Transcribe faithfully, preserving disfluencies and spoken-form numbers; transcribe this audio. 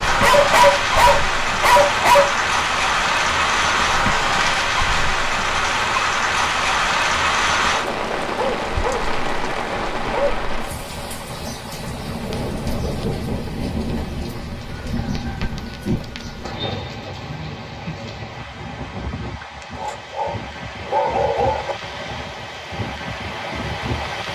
(no speech)